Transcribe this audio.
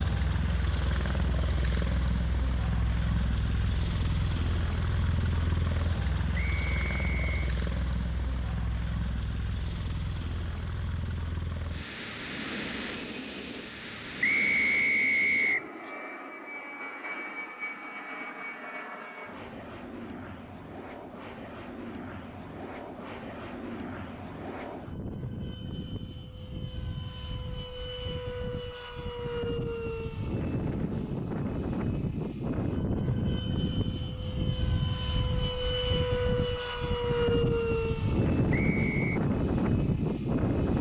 (no speech)